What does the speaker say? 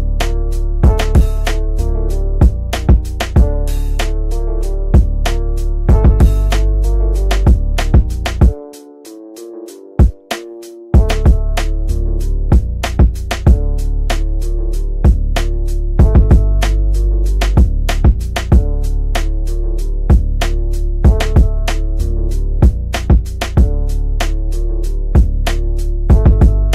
(no speech)